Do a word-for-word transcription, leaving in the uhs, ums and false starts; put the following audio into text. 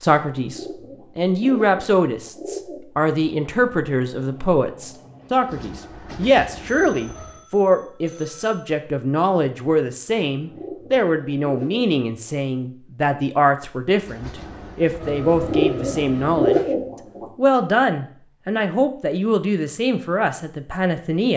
Socrates: And you rhapsodists are the interpreters of the poets. Socrates: Yes, surely, for if the subject of knowledge were the same, there would be no meaning in saying that the arts were different, if they both gave the same knowledge. Well done, and I hope that you will do the same for us at the Panathenaea.